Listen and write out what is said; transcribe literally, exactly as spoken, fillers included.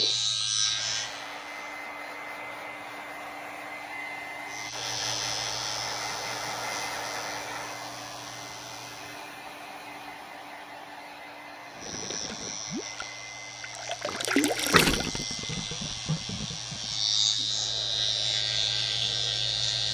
(no speech)